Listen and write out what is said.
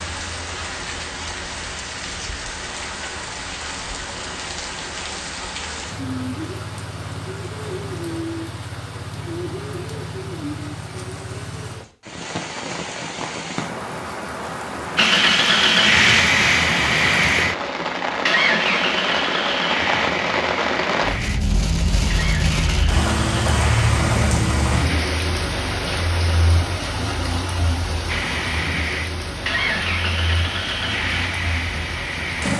(no speech)